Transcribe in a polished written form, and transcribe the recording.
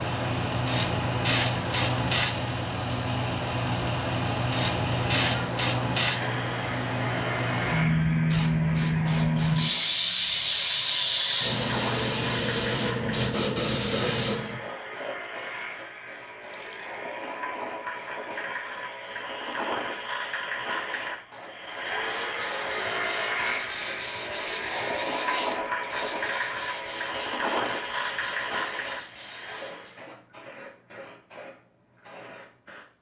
(no speech)